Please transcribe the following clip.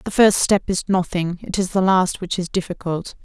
The first step is nothing. It is the last which is difficult.